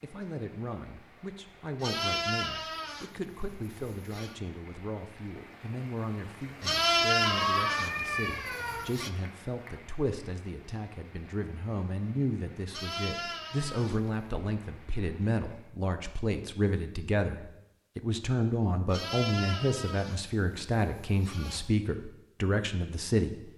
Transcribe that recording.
If I let it run, which I won't right now, it could quickly fill the drive chamber with raw fuel. The men were on their feet now, staring in the direction of the city. Jason had felt the twist as the attack had been driven home and knew that this was it. This overlapped a length of pitted metal, large plates riveted together. It was turned on, but only a hiss of atmospheric static came from the speaker. Direction of the city.